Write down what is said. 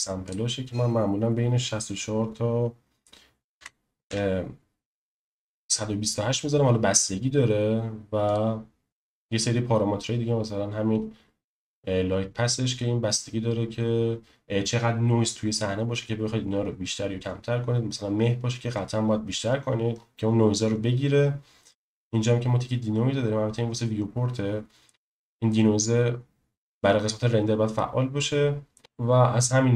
سمپلوشه که من معمولا بین 64 تا 128 میذارم. حالا بستگی داره و یه سری پارامترهای دیگه مثلا همین لایت پسش که این بستگی داره که چقدر نویز توی صحنه باشه که بخواید اینا رو بیشتر یا کمتر کنید. مثلا مه باشه که قطعا باید بیشتر کنید که اون نویزا رو بگیره. اینجا هم که ما تیک دینویز داریم، البته این واسه ویو پورته، این دینویز برای قسمت رندر باید فعال باشه و از همین